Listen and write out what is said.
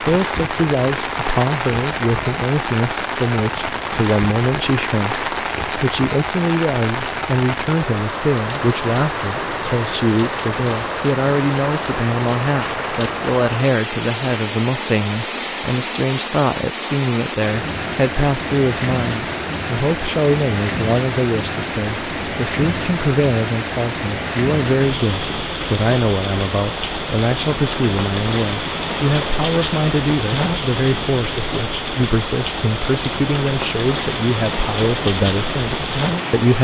Phil fixed his eyes upon her with an earnestness from which, for one moment, she shrank, but she instantly rallied, and returned him a stare which lasted till she reached the door. He had already noticed the grandma hat that still adhered to the head of the mustanger, and a strange thought at seeing it there had passed through his mind. "I hope shall remain as long as I wish to stay. The truth can prevail against falsehood. You are very good, but I know what I am about, and I shall proceed in my own way. You have power of mind to do this. The very force with which you persist in persecuting them shows that you have power for better things, that you have